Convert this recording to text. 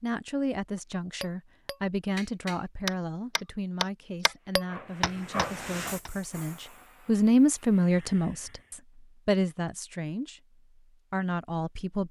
Naturally, at this juncture, I began to draw a parallel between my case and that of an ancient historical personage whose name is familiar to most. But is that strange? Are not all people